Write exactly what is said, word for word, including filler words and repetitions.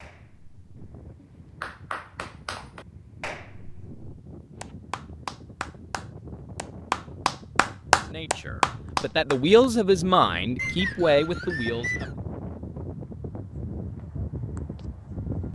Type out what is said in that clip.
Nature, but that the wheels of his mind keep way with the wheels of